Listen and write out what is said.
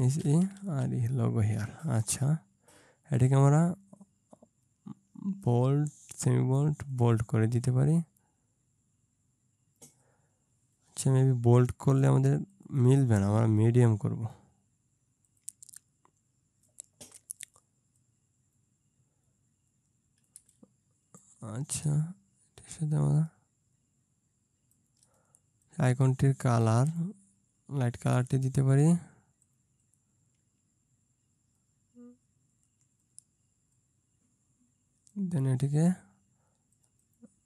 is logo here. আচ্ছা এটাকে আমরা বোল্ড সেমিবোল্ড বোল্ড করে দিতে পারি। আচ্ছা মেবি বোল্ড করলে আমাদের মিলবে না, আমরা মিডিয়াম করব। আচ্ছা এটার সাথে আমরা আইকনটির কালার লাইট কালারটি দিতে পারি। দেন এটিকে